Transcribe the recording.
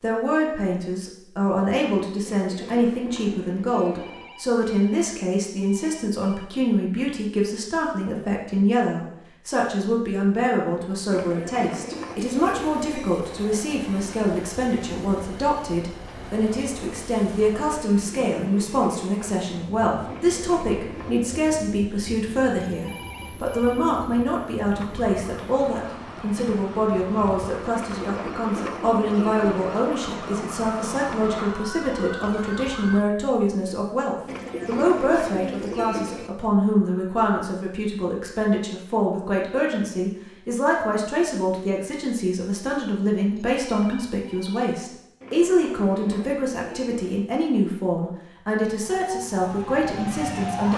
Their word painters are unable to descend to anything cheaper than gold, so that in this case the insistence on pecuniary beauty gives a startling effect in yellow, such as would be unbearable to a soberer taste. It is much more difficult to recede from a scale of expenditure once adopted than it is to extend the accustomed scale in response to an accession of wealth. This topic need scarcely be pursued further here, but the remark may not be out of place that all that considerable body of morals that clusters about the concept of an inviolable ownership is itself a psychological precipitate of the traditional meritoriousness of wealth. The low birth rate of the classes upon whom the requirements of reputable expenditure fall with great urgency is likewise traceable to the exigencies of a standard of living based on conspicuous waste. Easily called into vigorous activity in any new form, and it asserts itself with greater insistence under